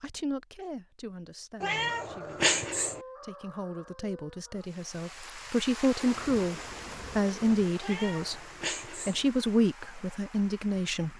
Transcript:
I do not care to understand, she replied, taking hold of the table to steady herself, for she thought him cruel, as indeed he was, and she was weak with her indignation.